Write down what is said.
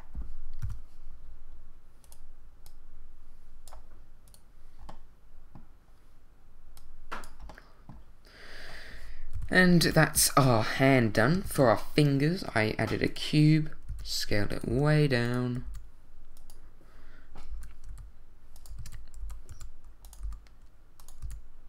And that's our hand done. For our fingers, I added a cube, scaled it way down.